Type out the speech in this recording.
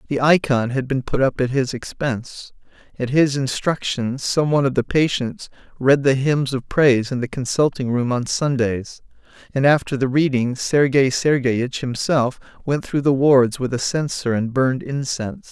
The icon had been put up at his expense. At his instructions, someone of the patients read the hymns of praise in the consulting room on Sundays, and after the reading, Sergei Sergeyevich himself went through the wards with a censer and burned incense.